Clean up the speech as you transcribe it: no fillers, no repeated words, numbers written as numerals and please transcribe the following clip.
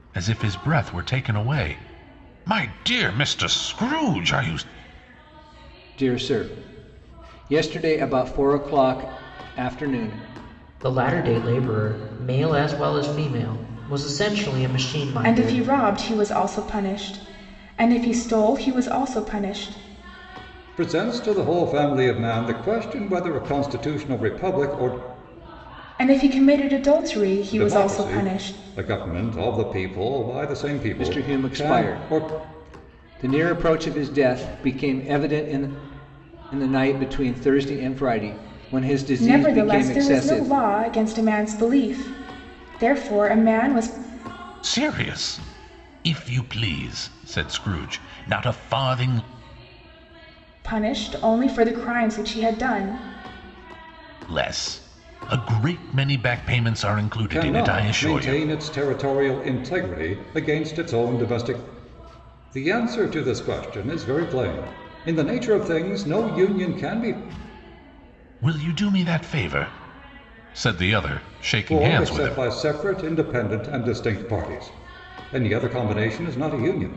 as if his breath were taken away. "My dear Mr. Scrooge, are you—" "Dear sir, yesterday about 4 o'clock afternoon, the latter-day laborer, male as well as female, was essentially a machine minder. And if he robbed, he was also punished. And if he stole, he was also punished. Presents to the whole family of man the question whether a constitutional republic or... And if he committed adultery, he was also punished. The government of the people, by the same people... Mr. Hume expired. The near approach of his death became evident in the night between Thursday and Friday, when his disease became excessive. Nevertheless, there was no law against a man's belief. Therefore, a man was... Serious? If you please, said Scrooge. Not a farthing... Punished only for the crimes which he had done. Less. A great many back payments are included in it, I assure you. Maintain its territorial integrity against its own domestic... The answer to this question is very plain. In the nature of things, no union can be... Will you do me that favor? Said the other, shaking hands with him. Except by separate, independent, and distinct parties. Any other combination is not a union.